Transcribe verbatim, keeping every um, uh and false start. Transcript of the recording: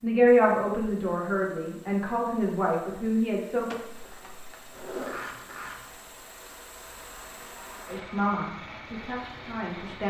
Negariov opened the door hurriedly and called to his wife, with whom he had so... It's Mama. He touched time to stand.